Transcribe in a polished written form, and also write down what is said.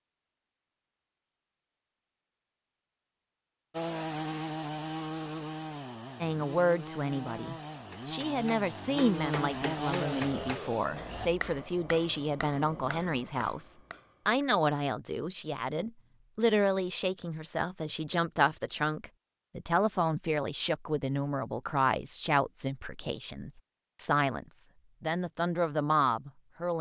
Saying a word to anybody. She had never seen men like these lumbermen eat before, save for the few days she had been at Uncle Henry's house. "I know what I'll do," she added, literally shaking herself as she jumped off the trunk. The telephone fairly shook with innumerable cries, shouts, imprecations. Silence. Then the thunder of the mob,